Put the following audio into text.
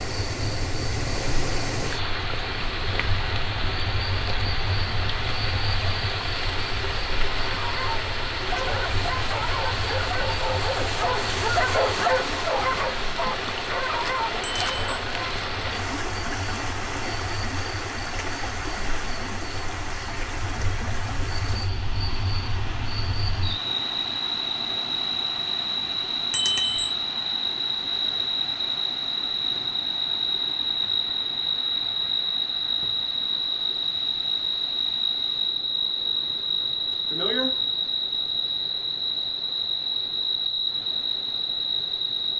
Familiar?